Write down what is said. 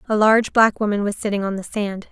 A large black woman was sitting on the sand.